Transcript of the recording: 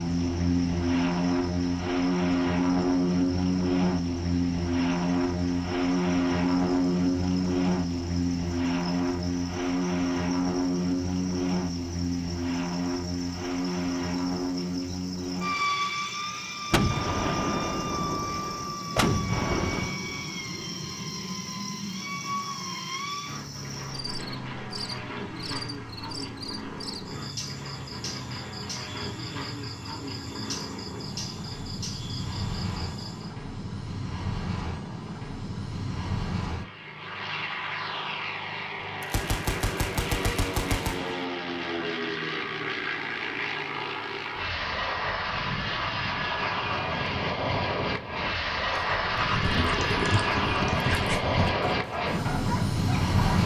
(no speech)